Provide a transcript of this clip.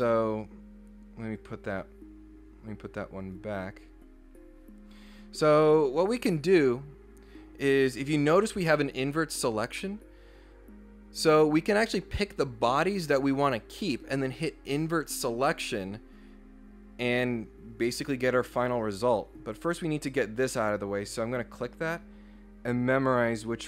So let me put that one back. So what we can do is, if you notice, we have an invert selection. So we can actually pick the bodies that we want to keep and then hit invert selection and basically get our final result. But first we need to get this out of the way. So I'm going to click that and memorize which